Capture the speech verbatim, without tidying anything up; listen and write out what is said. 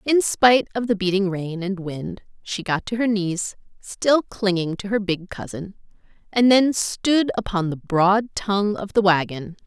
In spite of the beating rain and wind, she got to her knees, still clinging to her big cousin, and then stood upon the broad tongue of the wagon